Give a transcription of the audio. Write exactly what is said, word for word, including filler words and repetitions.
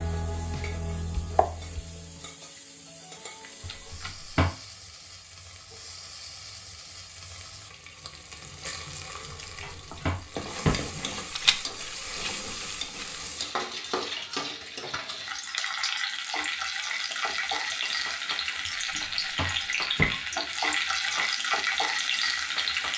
(no speech)